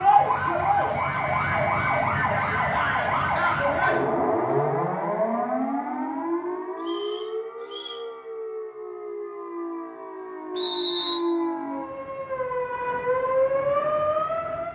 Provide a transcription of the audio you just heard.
(no speech)